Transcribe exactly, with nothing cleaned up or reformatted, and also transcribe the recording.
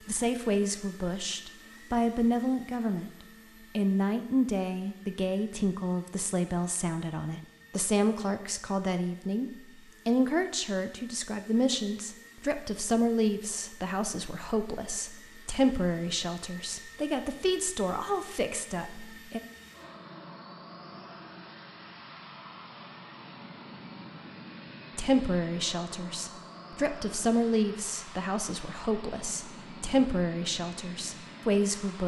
The safe ways were bushed by a benevolent government, and night and day the gay tinkle of the sleigh bells sounded on it. The Sam Clarks called that evening and encouraged her to describe the missions. Stripped of summer leaves, the houses were hopeless, temporary shelters. They got the feed store all fixed up. It temporary shelters. Stripped of summer leaves, the houses were hopeless, temporary shelters. Ways were built.